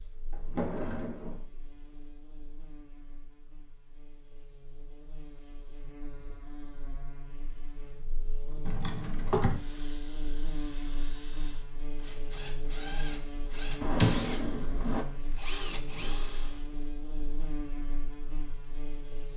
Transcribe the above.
(no speech)